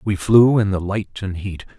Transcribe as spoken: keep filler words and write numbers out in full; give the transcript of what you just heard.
We flew in the light and heat,